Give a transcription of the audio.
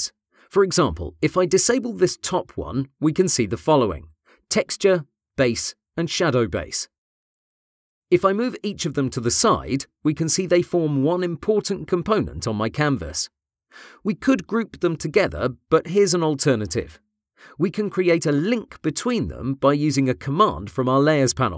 effects. For example, if I disable this top one, we can see the following: texture, base, and shadow base. If I move each of them to the side, we can see they form one important component on my canvas. We could group them together, but here's an alternative. We can create a link between them by using a command from our Layers panel.